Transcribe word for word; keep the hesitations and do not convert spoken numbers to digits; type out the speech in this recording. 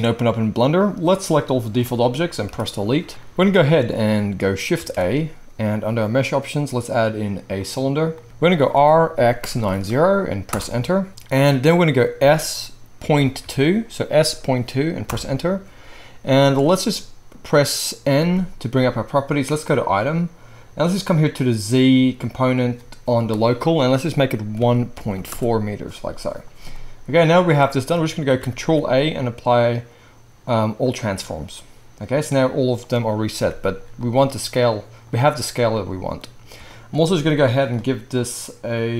Open up in Blender, let's select all the default objects and press delete. We're going to go ahead and go Shift A, and under our mesh options, let's add in a cylinder. We're going to go R X ninety and press enter. And then we're going to go S zero point two, so S zero point two and press enter. And let's just press N to bring up our properties. Let's go to item, and let's just come here to the Z component on the local, and let's just make it one point four meters, like so. Okay, now we have this done, we're just going to go Control A and apply um, all transforms. Okay, so now all of them are reset, but we want the scale, we have the scale that we want. I'm also just going to go ahead and give this a